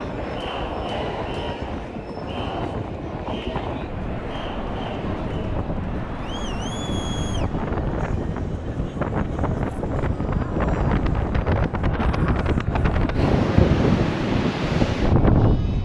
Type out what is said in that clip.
(no speech)